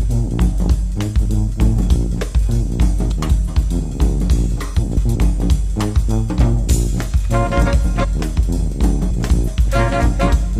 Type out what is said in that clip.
(no speech)